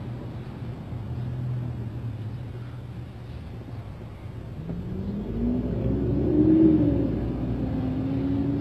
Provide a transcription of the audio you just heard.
(no speech)